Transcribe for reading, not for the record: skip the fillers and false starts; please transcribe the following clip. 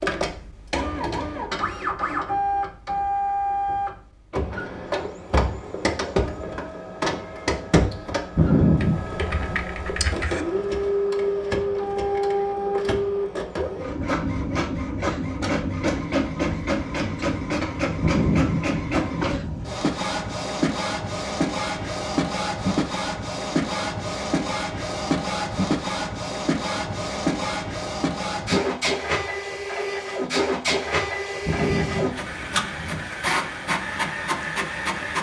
(no speech)